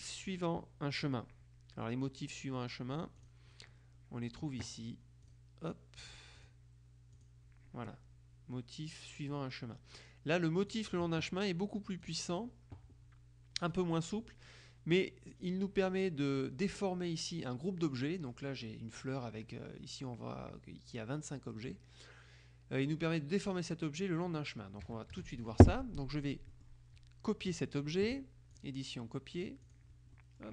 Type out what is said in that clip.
suivant un chemin. Alors les motifs suivant un chemin, on les trouve ici. Hop. Voilà. Motif suivant un chemin. Là, le motif le long d'un chemin est beaucoup plus puissant, un peu moins souple, mais il nous permet de déformer ici un groupe d'objets. Donc là, j'ai une fleur avec, ici on voit qu'il y a 25 objets. Il nous permet de déformer cet objet le long d'un chemin. Donc on va tout de suite voir ça. Donc je vais copier cet objet, édition copier.